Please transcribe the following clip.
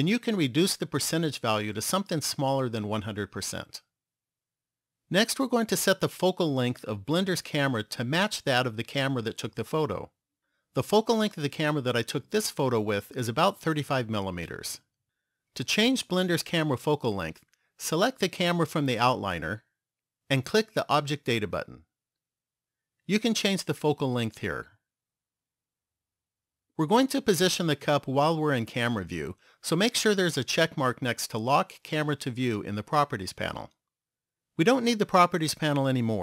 and you can reduce the percentage value to something smaller than 100%. Next, we're going to set the focal length of Blender's camera to match that of the camera that took the photo. The focal length of the camera that I took this photo with is about 35 millimeters. To change Blender's camera focal length, select the camera from the outliner and click the Object Data button. You can change the focal length here. We're going to position the cup while we're in camera view, so make sure there's a check mark next to Lock Camera to View in the Properties panel. We don't need the Properties panel anymore.